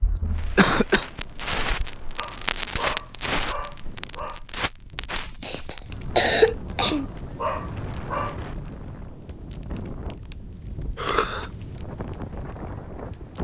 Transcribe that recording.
(no speech)